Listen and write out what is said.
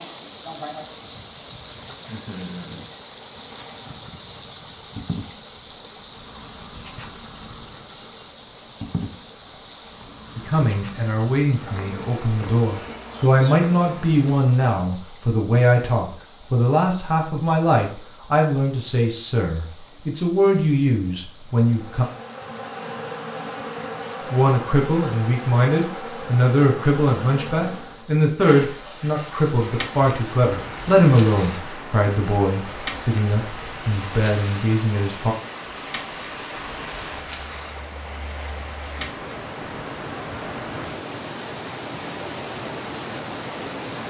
Không phải đâu. Coming and are waiting for me to open the door. Though I might not be one now for the way I talk. For the last half of my life, I've learned to say sir. It's a word you use when you come. One a cripple and weak-minded, another a cripple and hunchback, and the third not crippled but far too clever. Let him alone, cried the boy, sitting up in his bed and gazing at his father.